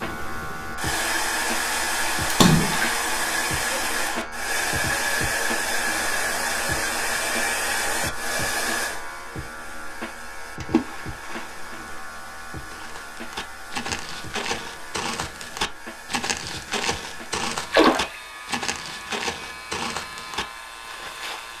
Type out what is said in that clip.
(no speech)